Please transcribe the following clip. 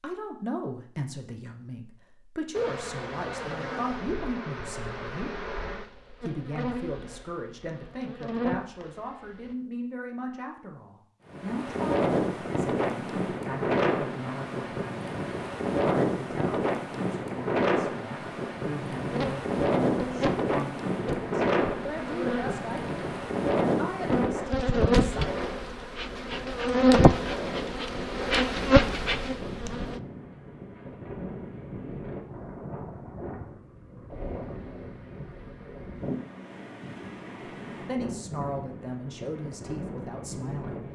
"I don't know," answered the young mink, "but you are so wise that I thought you might know some way." He began to feel discouraged and to think that the bachelor's offer didn't mean very much after all. "Now try it," said he, after looking out for him. "Hard to tell," answered the last man. "We have no but I do the best I can, and I at least teach you this side." Then he snarled at them and showed his teeth without smiling.